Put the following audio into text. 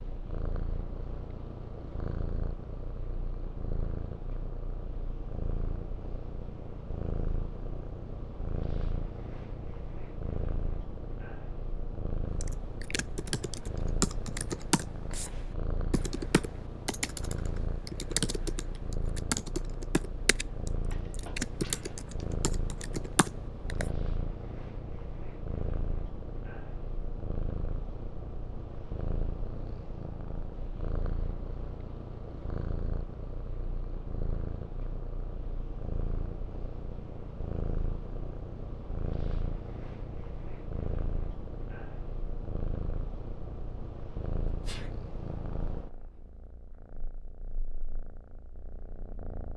(no speech)